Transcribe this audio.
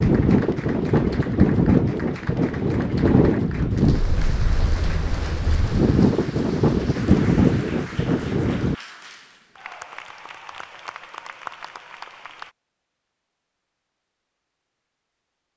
(no speech)